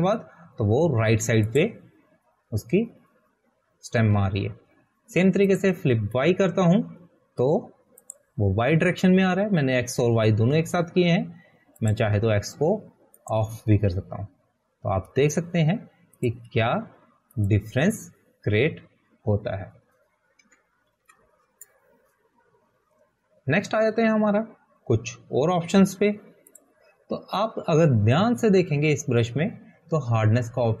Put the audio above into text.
बाद तो वो राइट साइड पे उसकी स्टेम आ रही है। सेम तरीके से फ्लिप वाई करता हूँ तो वो वाई डायरेक्शन में आ रहा है। मैंने एक्स और वाई दोनों एक साथ किए हैं, मैं चाहे तो एक्स को ऑफ भी कर सकता हूँ। तो आप देख सकते हैं कि क्या डिफरेंस क्रिएट होता है। नेक्स्ट आ जाते हैं हमारा कुछ और ऑप्शंस पे। तो आप अगर ध्यान से देखेंगे इस ब्रश में तो हार्डनेस का